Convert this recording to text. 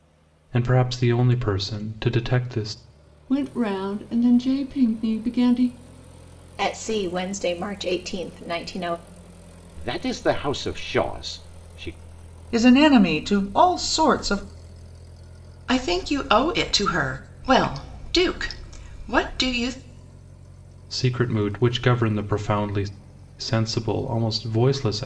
and perhaps the only person to detect this, went round, and then J. Pinkney began to... At sea, Wednesday, March 18th, 1900. That is the house of Shaw's. She is an enemy to all sorts of... I think you owe it to her. Well, Duke, what do you... Secret mood which governed the profoundly sensible, almost voiceless